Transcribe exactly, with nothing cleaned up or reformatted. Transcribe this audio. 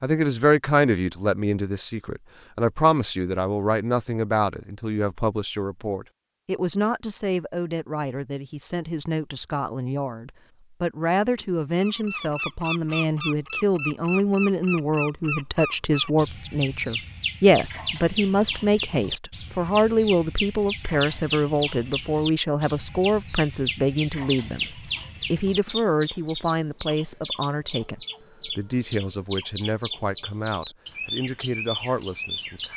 I think it is very kind of you to let me into this secret, and I promise you that I will write nothing about it until you have published your report." It was not to save Odette Rider that he sent his note to Scotland Yard, but rather to avenge himself upon the man who had killed the only woman in the world who had touched his warped nature. Yes, but he must make haste, for hardly will the people of Paris have revolted before we shall have a score of princes begging to lead them. If he defers, he will find the place of honor taken. The details of which had never quite come out, had indicated a heartlessness and